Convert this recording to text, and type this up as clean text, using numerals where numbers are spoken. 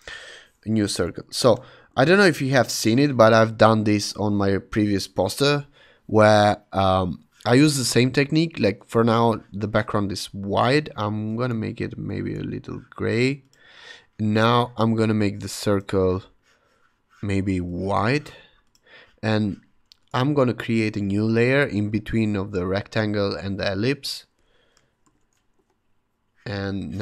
new circle. So I don't know if you have seen it, but I've done this on my previous poster where I use the same technique. Like for now, the background is white. I'm gonna make it maybe a little gray. Now I'm gonna make the circle maybe white, and I'm gonna create a new layer in between of the rectangle and the ellipse. And